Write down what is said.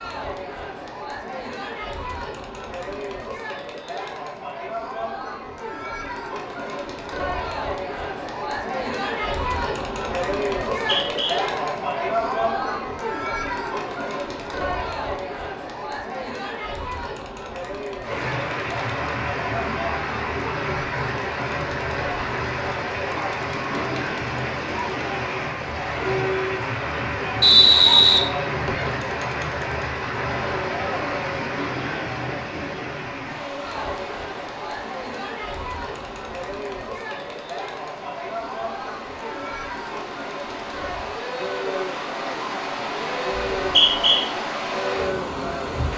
(no speech)